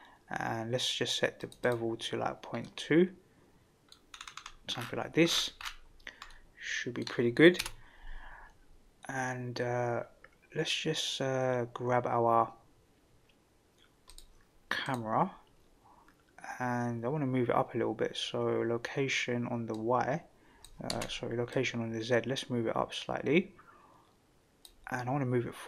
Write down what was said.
and let's just set the bevel to like 0.2, something like this. Should be pretty good. And let's just grab our camera, and I want to move it up a little bit. So location on the Y, location on the Z, let's move it up slightly, and I want to move it